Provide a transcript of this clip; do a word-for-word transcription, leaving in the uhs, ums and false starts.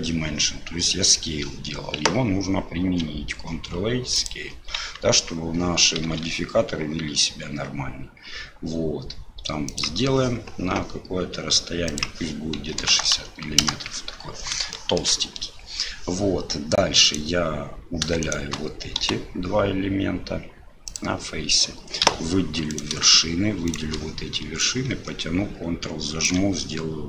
Dimension, то есть я scale делал, его нужно применить, контрол-A, scale, да, чтобы наши модификаторы вели себя нормально. Вот, там сделаем на какое-то расстояние, пусть будет где-то шестьдесят миллиметров, такой толстенький. Вот, дальше я удаляю вот эти два элемента на фейсе, выделю вершины, выделю вот эти вершины, потяну, контрол зажму, сделаю